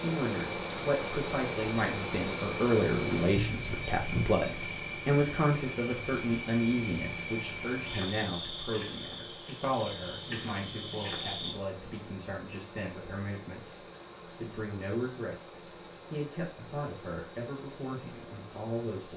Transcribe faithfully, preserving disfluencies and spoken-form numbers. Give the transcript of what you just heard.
He wondered what precisely might have been her earlier relations with Captain Blood, and was conscious of a certain uneasiness which urged him now to probe the matter. He followed her, his mind too full of Captain Blood to be concerned just then with her movements. He could bring no regrets. He had kept the thought of her ever before him in all those